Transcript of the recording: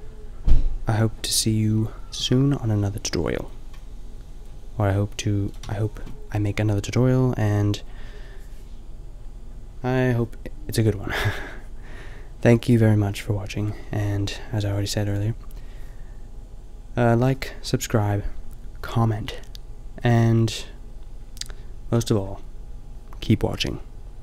I hope to see you soon on another tutorial. Or I hope I make another tutorial, and I hope it's a good one. Thank you very much for watching, and as I already said earlier, like, subscribe, comment, and most of all, keep watching.